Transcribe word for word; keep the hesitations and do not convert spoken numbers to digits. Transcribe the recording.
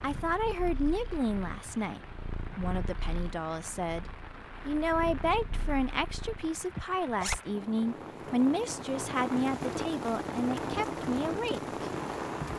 I thought I heard nibbling last night, one of the penny dolls said. You know, I begged for an extra piece of pie last evening when Mistress had me at the table and it kept me awake.